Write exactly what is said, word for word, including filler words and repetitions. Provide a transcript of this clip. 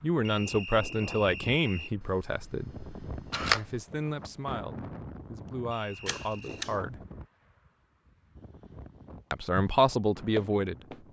"You were none so pressed until I came," he protested. And if his thin lips smiled, his blue eyes were oddly hard. "Traps are impossible to be avoided.